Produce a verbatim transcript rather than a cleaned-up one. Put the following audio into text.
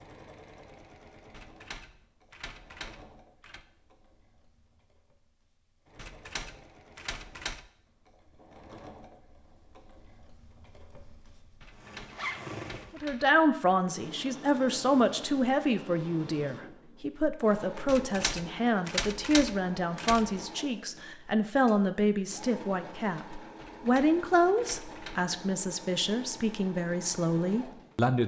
Put her down, Phronsie. She's ever so much too heavy for you, dear." He put forth a protesting hand, but the tears ran down Phronsie's cheeks and fell on the baby's stiff white cap. "Wedding clothes?" asked Missus Fisher, speaking very slowly.